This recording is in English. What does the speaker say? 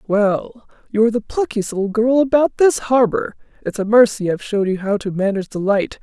Well, you're the pluckiest little girl about this harbor. It's a mercy I've showed you how to manage the light,